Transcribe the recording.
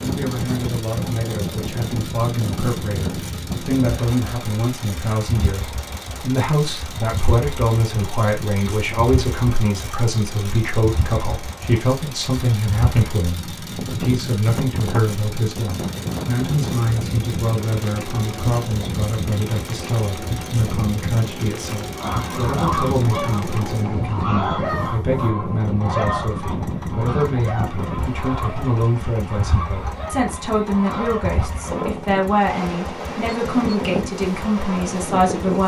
Have you ever handled a lot of matter which has been clogged in the perforator? A thing that doesn't happen once in 1,000 years. In the house, that poetic dullness and quiet reigned which always accompanies the presence of a betrothed couple. She felt that something had happened to him. He said nothing to her about his death. Manton's mind seemed to dwell rather upon the problems brought up by the Dr. Stella than upon the tragedy itself. Whatever trouble may come, Prince Andrew continued, I beg you, Mademoiselle Sophie, whatever may happen, you turn to him alone for advice and help. Sense told them that real ghosts, if there were any, never congregated in companies the size of the one